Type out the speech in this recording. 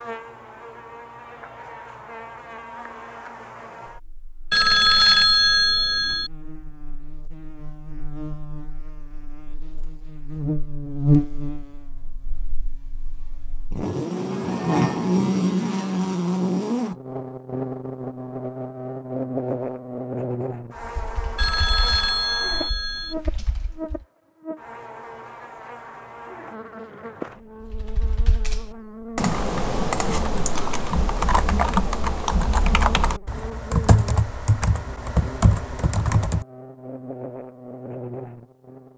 (no speech)